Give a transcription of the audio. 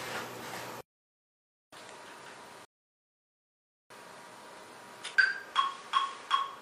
(no speech)